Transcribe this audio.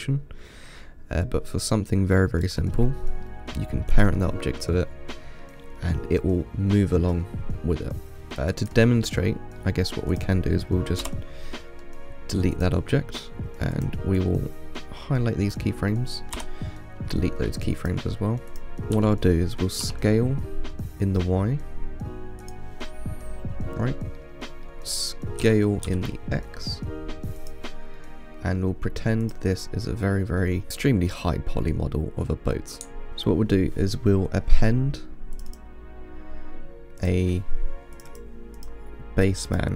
but for something very, very simple, you can parent that object to it and it will move along with it. To demonstrate, I guess what we can do is we'll just delete that object and we will highlight these keyframes, delete those keyframes as well. What I'll do is we'll scale in the Y, right, scale in the X, and we'll pretend this is a very, very extremely high poly model of a boat. So what we'll do is we'll append a base man